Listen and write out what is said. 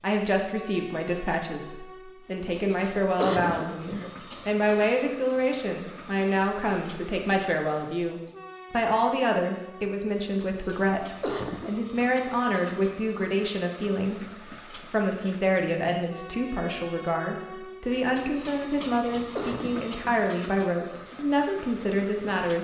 I have just received my dispatches and taken my farewell of Alan. And by way of exhilaration, I am now come to take my farewell of you. By all the others, it was mentioned with regret, and his merits honored with due gradation of feeling, from the sincerity of Edmund's too partial regard, to the unconcern of his mother's speaking entirely by rote. I have never considered this matter as